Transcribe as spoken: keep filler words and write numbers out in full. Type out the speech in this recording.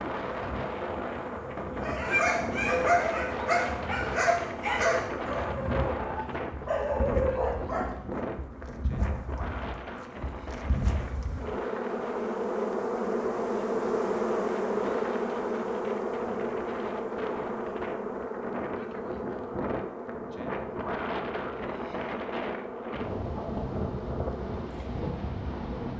(no speech)